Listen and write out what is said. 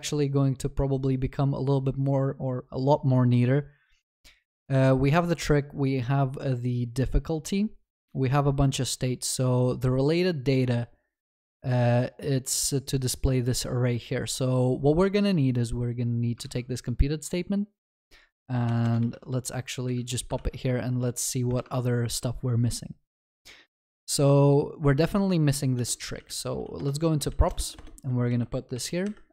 actually going to probably become a little bit more, or a lot more neater. We have the trick, we have the difficulty, we have a bunch of states. So the related data, it's to display this array here. So what we're gonna need is we're gonna need to take this computed statement, and let's actually just pop it here and let's see what other stuff we're missing. So we're definitely missing this trick. So let's go into props and we're gonna put this here,